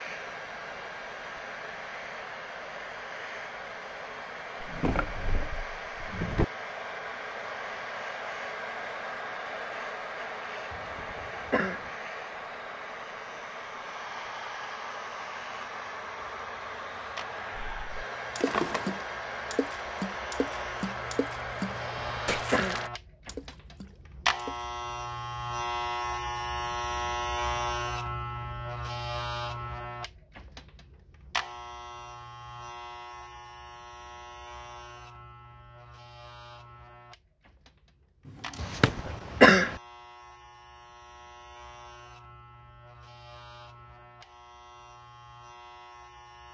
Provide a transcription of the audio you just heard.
(no speech)